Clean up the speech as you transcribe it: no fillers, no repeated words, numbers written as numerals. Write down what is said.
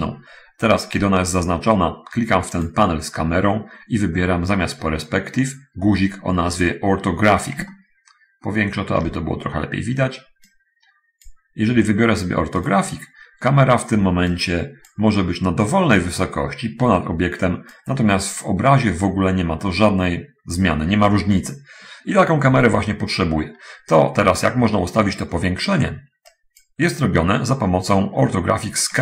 Teraz, kiedy ona jest zaznaczona, klikam w ten panel z kamerą i wybieram zamiast Perspective guzik o nazwie Orthographic. Powiększę to, aby to było trochę lepiej widać. Jeżeli wybiorę sobie Orthographic, kamera w tym momencie może być na dowolnej wysokości ponad obiektem, natomiast w obrazie w ogóle nie ma to żadnej zmiany, nie ma różnicy. I taką kamerę właśnie potrzebuję. To teraz jak można ustawić to powiększenie? Jest robione za pomocą Orthographic Scale.